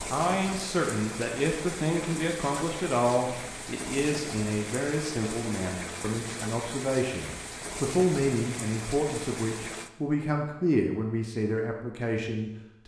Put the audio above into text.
I am certain that if the thing can be accomplished at all, it is in a very simple manner. An observation, the full meaning and importance of which will become clear when we see their application